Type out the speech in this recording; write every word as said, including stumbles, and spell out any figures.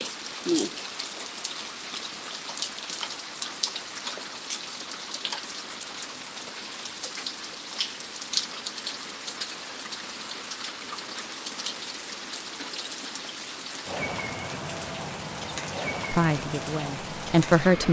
นี่tried to give way and for her to